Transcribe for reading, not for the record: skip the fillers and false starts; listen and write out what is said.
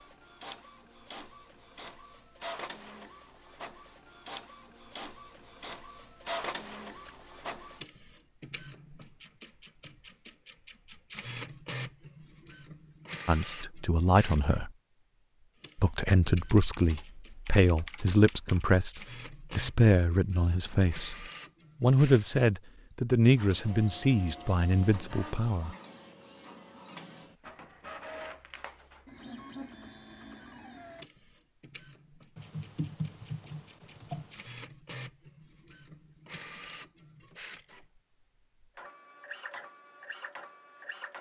Glanced to alight on her. Doctor entered brusquely, pale, his lips compressed, despair written on his face. One would have said that the negress had been seized by an invincible power.